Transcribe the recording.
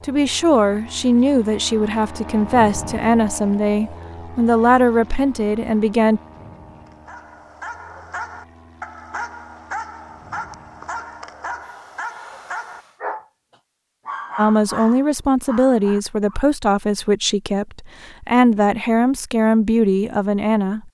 To be sure, she knew that she would have to confess to Anna someday, when the latter repented and began Alma's only responsibilities were the post office which she kept, and that harum-scarum beauty of an Anna.